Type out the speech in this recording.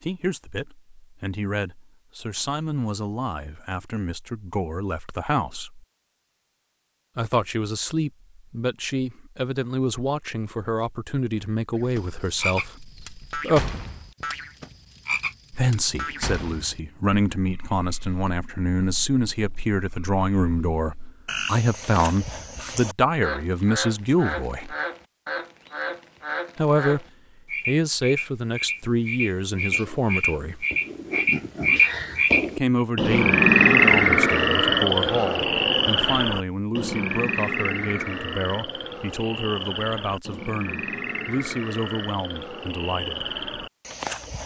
See, here's the bit," and he read: "Sir Simon was alive after Mr. Gore left the house." I thought she was asleep, but she evidently was watching for her opportunity to make away with herself. "Oh!" "Fancy," said Lucy, running to meet Conniston one afternoon as soon as he appeared at the drawing-room door, "I have found the diary of Mrs. Gilroy." However, he is safe for the next 3 years in his reformatory. He came over daily to Gore Hall, and finally, when Lucy broke off her engagement to Beryl, he told her of the whereabouts of Bernard. Lucy was overwhelmed and delighted.